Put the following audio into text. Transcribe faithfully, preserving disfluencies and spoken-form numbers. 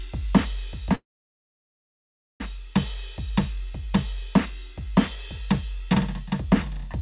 (no speech)